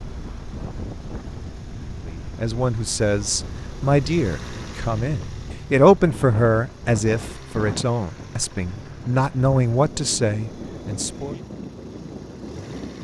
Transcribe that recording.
as one who says, "My dear, come in." It opened for her as if for its own, gasping, not knowing what to say, and spoiled.